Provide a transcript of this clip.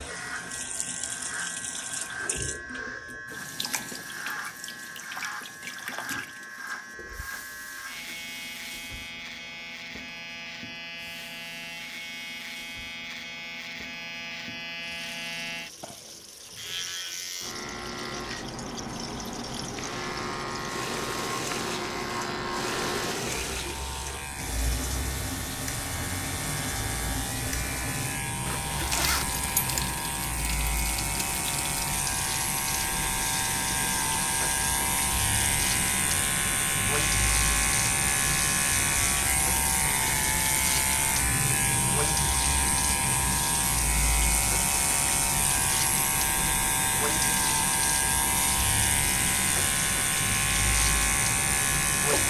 (no speech)